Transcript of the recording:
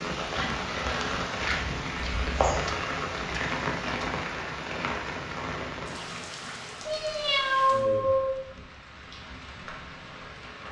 (no speech)